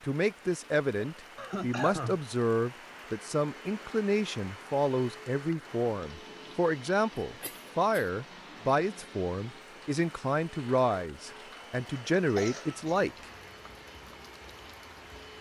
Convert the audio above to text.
To make this evident, we must observe that some inclination follows every form. For example, fire, by its form, is inclined to rise and to generate its light.